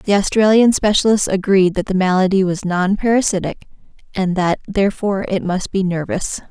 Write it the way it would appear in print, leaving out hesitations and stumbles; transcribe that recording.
The Australian specialists agreed that the malady was non-parasitic and that, therefore, it must be nervous.